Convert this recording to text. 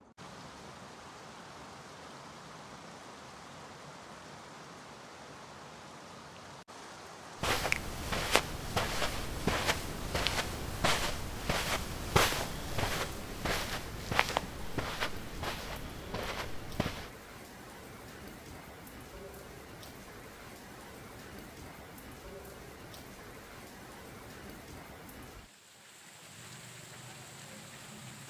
(no speech)